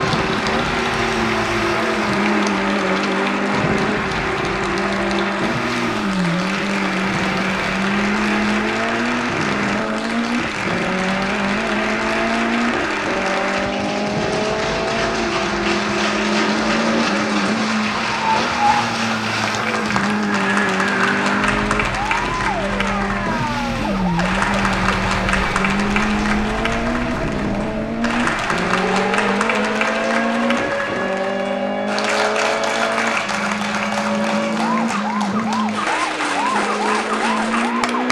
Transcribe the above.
(no speech)